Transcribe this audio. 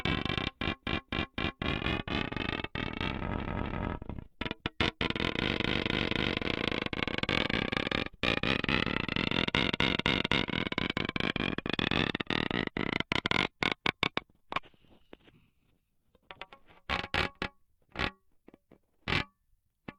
(no speech)